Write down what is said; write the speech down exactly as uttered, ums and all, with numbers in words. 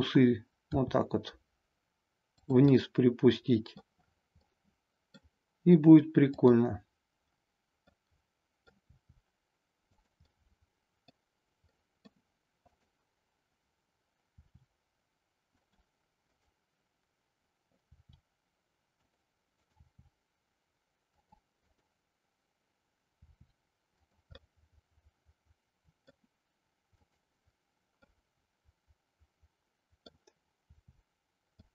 усы вот так вот вниз припустить. И будет прикольно.